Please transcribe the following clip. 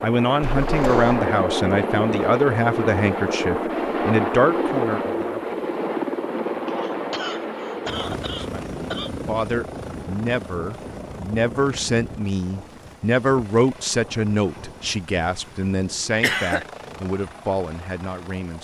I went on hunting around the house, and I found the other half of the handkerchief in a dark corner of the Father never wrote such a note, she gasped, and then sank back and would have fallen had not Raymond